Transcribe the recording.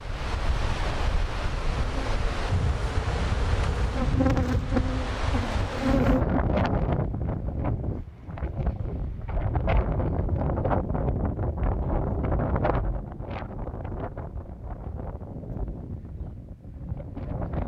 (no speech)